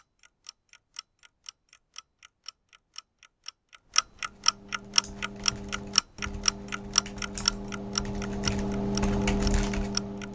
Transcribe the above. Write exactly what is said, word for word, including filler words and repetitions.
(no speech)